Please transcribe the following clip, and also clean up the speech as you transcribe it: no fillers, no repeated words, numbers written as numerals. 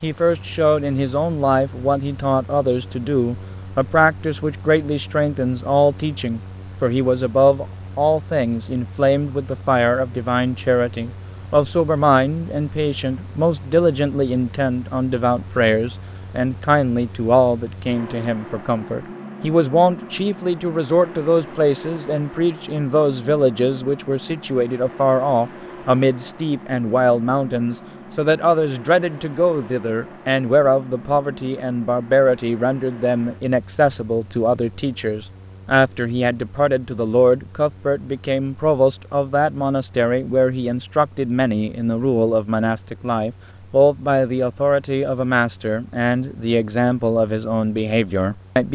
He first showed in his own life what he taught others to do, a practice which greatly strengthens all teaching, for he was above all things inflamed with the fire of divine charity, of sober mind and patient, most diligently intent on devout prayers, and kindly to all that came to him for comfort. He was wont chiefly to resort to those places and preach in those villages which were situated afar off, amid steep and wild mountains, so that others dreaded to go thither, and whereof the poverty and barbarity rendered them inaccessible to other teachers. After he had departed to the Lord, Cuthbert became provost of that monastery, where he instructed many in the rule of monastic life, both by the authority of a master and the example of his own behavior.